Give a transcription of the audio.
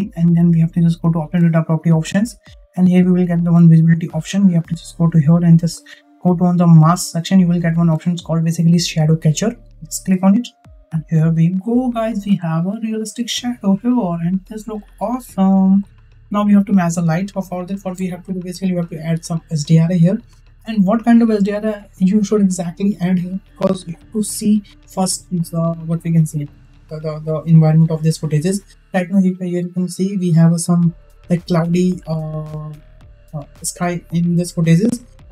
and then we have to just go to Optic Data Property Options, and here we will get the one visibility option. We have to just go to here and just go to on the mask section. You will get one option called basically shadow catcher. Just click on it, and here we go, guys. We have a realistic shadow here, and this looks awesome. Now we have to match the light. For that, what we have to do, basically we have to add some SDRI here. And what kind of SDRI you should exactly add here, because you have to see first what we can see the environment of this footages. Right now here you can see we have some like cloudy sky in this footages.